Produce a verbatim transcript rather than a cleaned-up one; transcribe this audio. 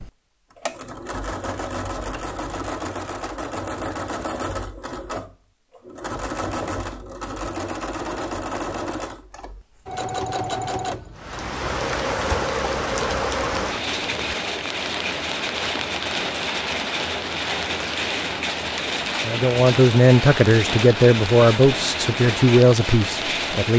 I don't want those Nantucketers to get there before our boats secure two whales apiece. At least